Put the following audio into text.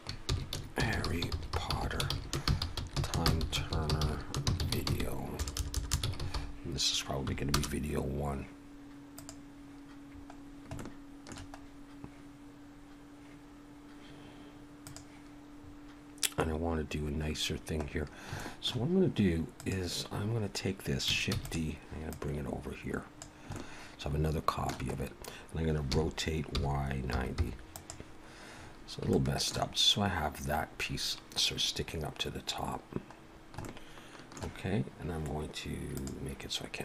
Harry Potter Time Turner video. And this is probably going to be video 1. And I want to do a nicer thing here. So what I'm going to do is I'm going to take this Shift D, I'm going to bring it over here. So I have another copy of it. And I'm going to rotate Y90. It's a little messed up. So I have that piece sort of sticking up to the top. Okay, and I'm going to make it so I can't